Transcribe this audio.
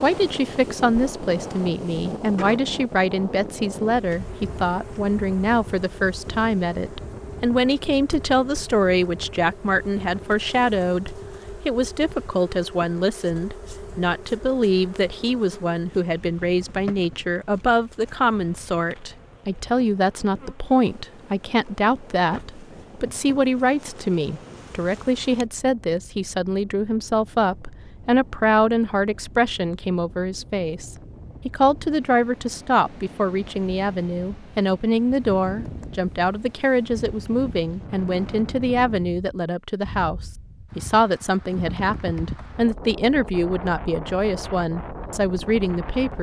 Why did she fix on this place to meet me, and why does she write in Betsy's letter, he thought, wondering now for the first time at it. And when he came to tell the story which Jack Martin had foreshadowed, it was difficult as one listened, not to believe that he was one who had been raised by nature above the common sort. I tell you that's not the point. I can't doubt that. But see what he writes to me. Directly she had said this, he suddenly drew himself up, and a proud and hard expression came over his face. He called to the driver to stop before reaching the avenue, and opening the door, jumped out of the carriage as it was moving, and went into the avenue that led up to the house. He saw that something had happened, and that the interview would not be a joyous one. As I was reading the paper,